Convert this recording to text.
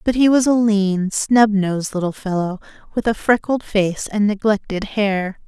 but he was a lean, snub-nosed little fellow with a freckled face and neglected hair.